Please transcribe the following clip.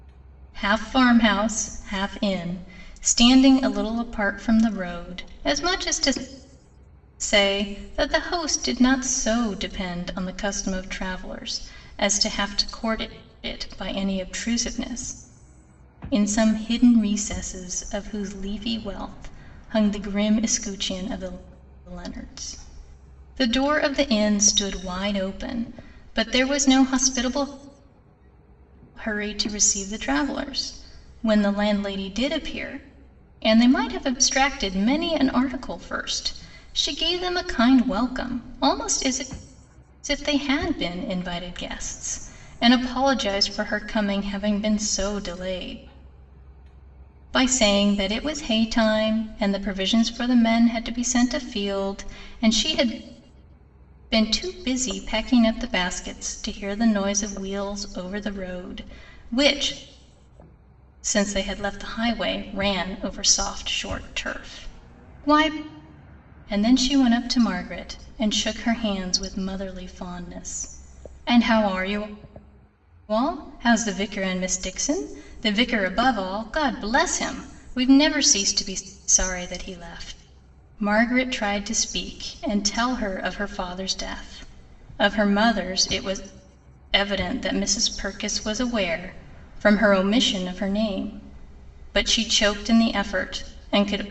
half farmhouse, half inn, standing a little apart from the road, as much as to say that the host did not so depend on the custom of travelers as to have to court it by any obtrusiveness. In some hidden recesses of whose leafy wealth hung the grim escutcheon of the Leonards. The door of the inn stood wide open, but there was no hospitable hurry to receive the travelers. When the landlady did appear, and they might have abstracted many an article first, she gave them a kind welcome, almost as if they had been invited guests, and apologized for her coming having been so delayed, by saying that it was hay time, and the provisions for the men had to be sent afield, and she had been too busy packing up the baskets to hear the noise of wheels over the road, which, since they had left the highway, ran over soft, short turf. "Why—" And then she went up to Margaret and shook her hands with motherly fondness. "And how are you all? How's the vicar and Miss Dixon? The vicar above all, God bless him! We've never ceased to be sorry that he left." Margaret tried to speak and tell her of her father's death. Of her mother's it was evident that Mrs. Purkis was aware, from her omission of her name, but she choked in the effort and could